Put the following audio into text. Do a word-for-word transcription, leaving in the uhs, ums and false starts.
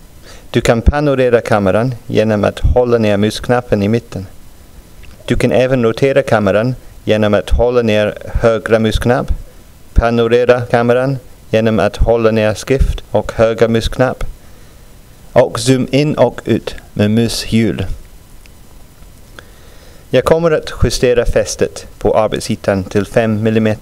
Du kan panorera kameran genom att hålla ner musknappen i mitten. Du kan även rotera kameran genom att hålla ner högra musknapp, panorera kameran genom att hålla ner skift och höga musknapp, och zoom in och ut med mushjul. Jag kommer att justera fästet på arbetsytan till fem millimeter.